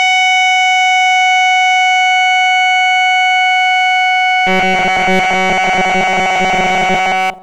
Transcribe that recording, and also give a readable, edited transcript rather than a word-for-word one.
(no speech)